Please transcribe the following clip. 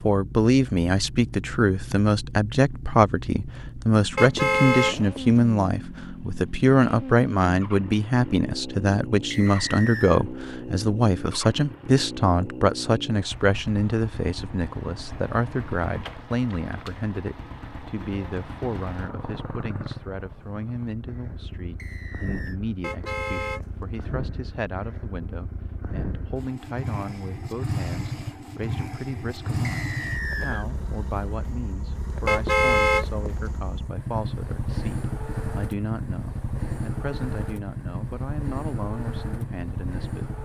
For, believe me, I speak the truth, the most abject poverty, the most wretched condition of human life, with a pure and upright mind, would be happiness to that which she must undergo, as the wife of such a... This taunt brought such an expression into the face of Nicholas, that Arthur Gride plainly apprehended it to be the forerunner of his putting his threat of throwing him into the street in immediate execution, for he thrust his head out of the window, and, holding tight on with both hands, raised a pretty brisk alarm. How, or by what means, for I scorn to sully her cause by falsehood or deceit, I do not know. At present I do not know, but I am not alone or single-handed in this business.